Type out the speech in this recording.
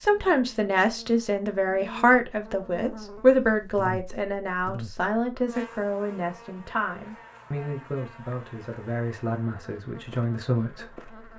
Sometimes the nest is in the very heart of the woods, where the bird glides in and out, silent as a crow in nesting time. Mainly dwells about us are the various landmasses which adjoin the summit.